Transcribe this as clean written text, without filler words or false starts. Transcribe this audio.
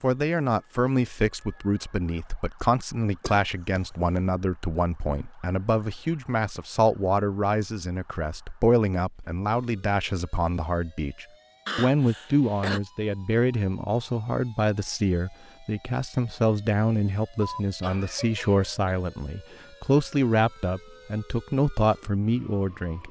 For they are not firmly fixed with roots beneath, but constantly clash against one another to one point, and above a huge mass of salt water rises in a crest, boiling up, and loudly dashes upon the hard beach. When with due honors they had buried him also hard by the seer, they cast themselves down in helplessness on the seashore silently, closely wrapped up, and took no thought for meat or drink.